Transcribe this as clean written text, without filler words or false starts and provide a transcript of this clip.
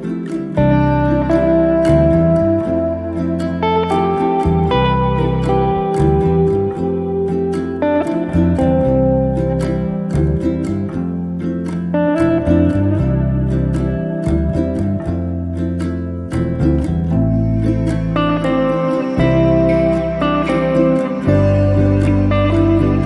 (no speech)